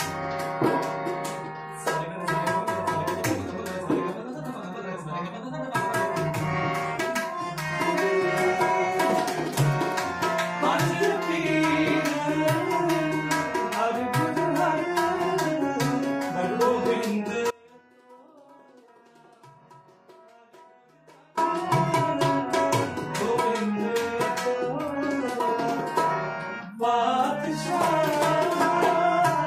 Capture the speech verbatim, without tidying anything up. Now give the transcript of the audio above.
(no speech)